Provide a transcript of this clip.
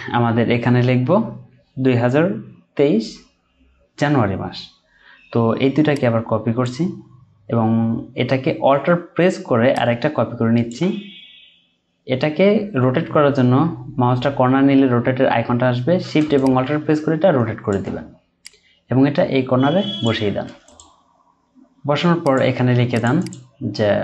আমাদের এখানে লিখব 2023 জানুয়ারি মাস। তো এই দুটাকে আবার কপি করছি এবং এটাকে অল্টার প্রেস করে আরেকটা কপি করে নিচ্ছি। এটাকে রোটেট করার জন্য মাউসটা কর্নার নিলে রোটেটের আইকনটা আসবে, শিফট এবং অল্টার প্রেস করে এটা রোটেট করে দিবেন এবং এটা এই কর্নারে বসিয়ে দেন। বসানোর পর এখানে লিখে দেন যে